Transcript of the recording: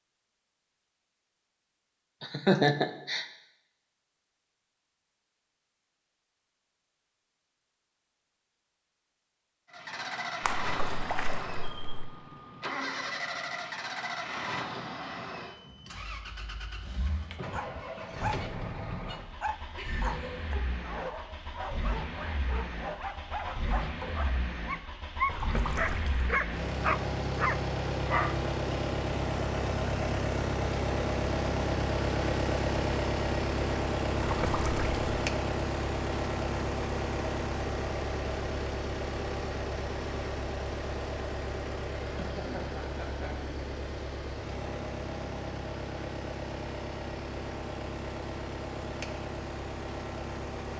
(no speech)